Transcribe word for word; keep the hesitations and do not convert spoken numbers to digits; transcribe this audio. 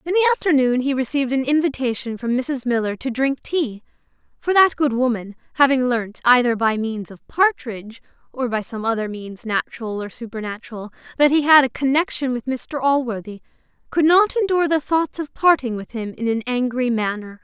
In the afternoon he received an invitation from Missus Miller to drink tea, for that good woman, having learnt, either by means of Partridge, or by some other means natural or supernatural, that he had a connection with Mister Allworthy, could not endure the thoughts of parting with him in an angry manner.